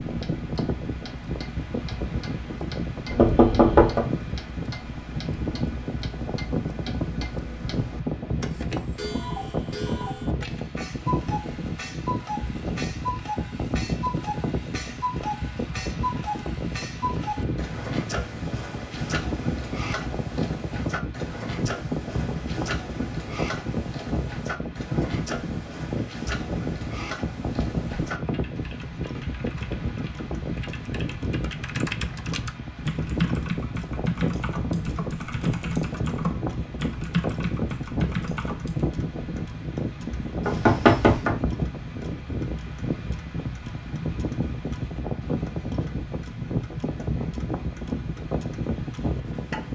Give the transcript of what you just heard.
(no speech)